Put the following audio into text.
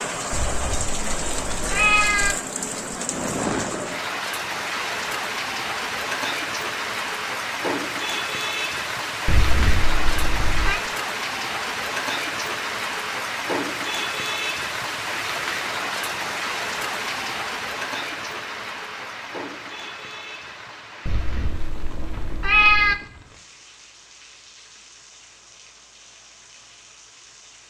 (no speech)